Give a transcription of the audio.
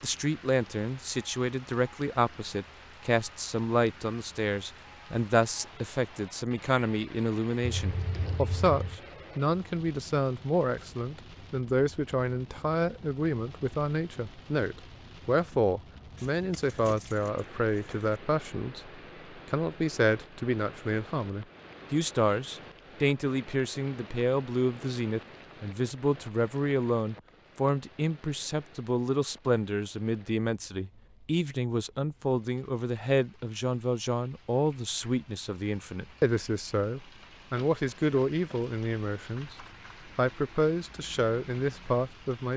The street lantern, situated directly opposite, cast some light on the stairs, and thus effected some economy in illumination. Of such, none can be discerned more excellent than those which are in entire agreement with our nature. Note, wherefore, men, insofar as they are a prey to their passions, cannot be said to be naturally in harmony. Few stars, daintily piercing the pale blue of the zenith, and visible to reverie alone, formed imperceptible little splendors amid the immensity. Evening was unfolding over the head of Jean Valjean all the sweetness of the infinite. This is so, and what is good or evil in the emotions, I propose to show in this part of my